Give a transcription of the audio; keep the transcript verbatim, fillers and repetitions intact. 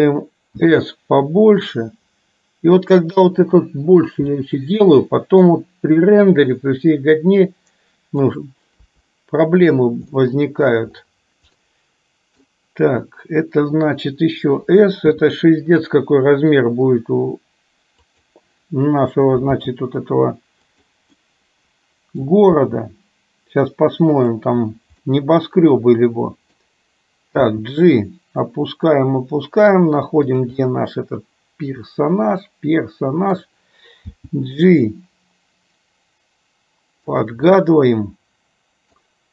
S побольше. И вот когда вот этот больше я еще делаю, потом вот при рендере, при всей годне, ну, проблемы возникают. Так, это значит еще S, это шестьдесят, какой размер будет у нашего, значит, вот этого города. Сейчас посмотрим, там небоскребы либо. Так, G, опускаем, опускаем, находим, где наш этот персонаж, персонаж, G, подгадываем.